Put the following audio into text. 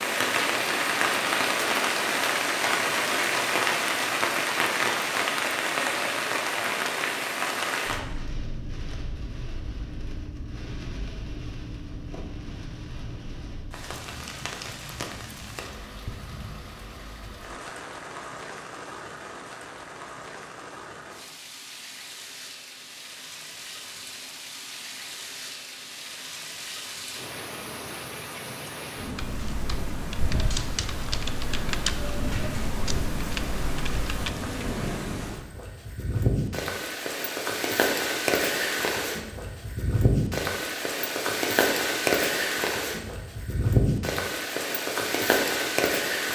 (no speech)